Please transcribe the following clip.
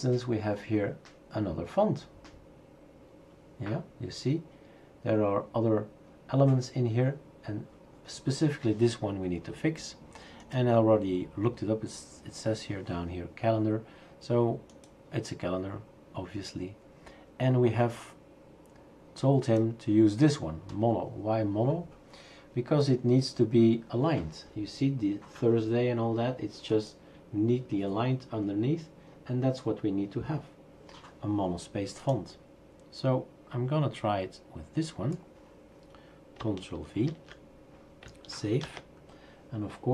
Since we have here another font. Yeah, you see there are other elements in here, and specifically this one we need to fix. And I already looked it up. It says here down here calendar, so it's a calendar obviously. And we have told him to use this one, mono. Why mono? Because it needs to be aligned. You see the Thursday and all that, it's just neatly aligned underneath, and that's what we need to have, a monospaced font. So I'm gonna try it with this one. Ctrl V, save, and of course